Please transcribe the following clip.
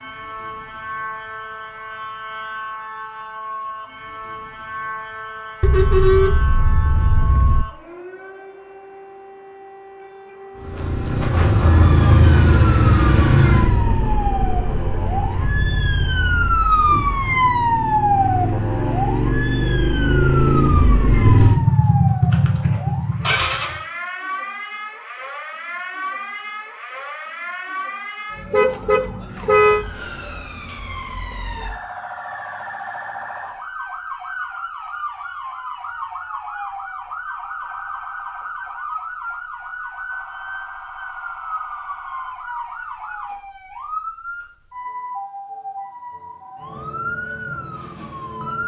(no speech)